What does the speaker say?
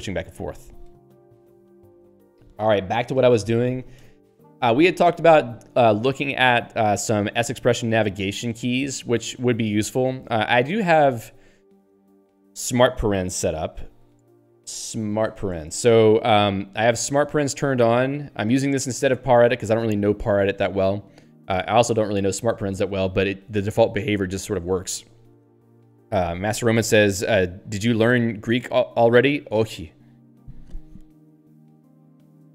switching back and forth. All right, back to what I was doing. We had talked about looking at some S-Expression navigation keys, which would be useful. I do have smart parens set up. Smart parens. So I have smart parens turned on. I'm using this instead of paredit because I don't really know paredit that well. I also don't really know smart parens that well, but the default behavior just sort of works. Master Roman says, did you learn Greek already? Ochi.